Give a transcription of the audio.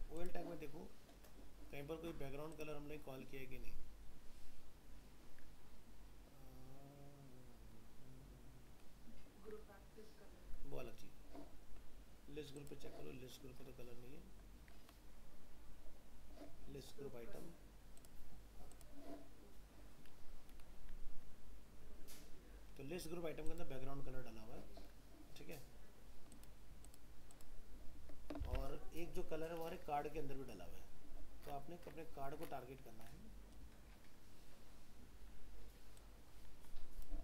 OL tag में देखो कहीं पर कोई बैकग्राउंड कलर हमने कॉल किया है कि नहीं। वो अलग चीज़। लिस्ट ग्रुप पे चेक करो, लिस्ट ग्रुप पे तो कलर नहीं है। लिस्ट ग्रुप आइटम, तो लिस्ट ग्रुप आइटम के अंदर बैकग्राउंड कलर डाला हुआ है, ठीक है। और एक जो कलर है हमारे कार्ड के अंदर भी डाला हुआ है, तो आपने अपने कार्ड को टारगेट करना है।